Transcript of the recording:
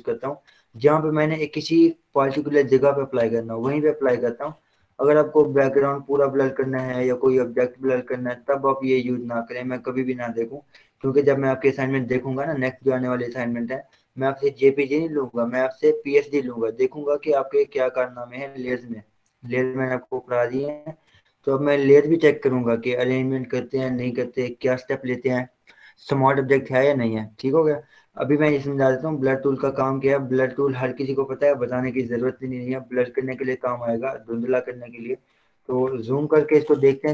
करता हूँ जहाँ पे मैंने एक किसी पर्टिकुलर जगह पे अप्लाई करना हो वहीं पे अप्लाई करता हूँ। अगर आपको बैकग्राउंड पूरा ब्लर करना है या कोई ऑब्जेक्ट ब्लर करना है तब आप ये यूज ना करें, मैं कभी भी ना देखूं, क्योंकि जब मैं आपके असाइनमेंट देखूंगा ना, नेक्स्ट जो आने वाले असाइनमेंट है, मैं आपसे जेपीजी नहीं लूंगा, मैं आपसे पीएसडी लूंगा, देखूंगा कि आपके क्या कारनामे हैं लेयर्स में। लेयर मैंने आपको पढ़ा दिए हैं, तो अब मैं लेयर भी चेक करूंगा कि अरेंजमेंट करते हैं नहीं करते, क्या स्टेप लेते हैं, स्मार्ट ऑब्जेक्ट है या नहीं है। ठीक हो गया। अभी मैं ये समझा देता हूँ ब्लर टूल का काम क्या है। ब्लर टूल हर किसी को पता है, बताने की जरूरत ही नहीं है, ब्लर करने के लिए काम आएगा, धुंधला करने के लिए। तो जूम करके इसको देखते हैं